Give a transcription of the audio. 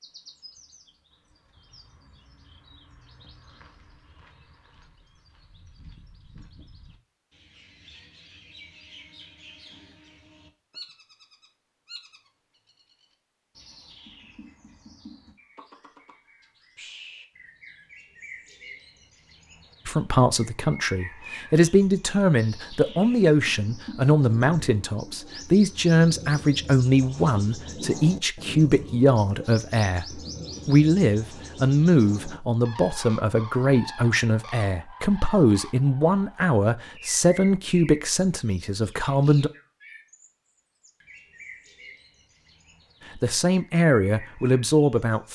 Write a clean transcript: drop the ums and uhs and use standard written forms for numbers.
Different parts of the country, it has been determined that on the ocean and on the mountaintops, these germs average only 1 to each cubic yard of air. We live and move on the bottom of a great ocean of air, compose in 1 hour 7 cubic centimetres of carbon dioxide. The same area will absorb about